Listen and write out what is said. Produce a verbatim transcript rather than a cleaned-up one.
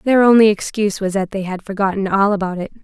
Their only excuse was that they had forgotten all about it.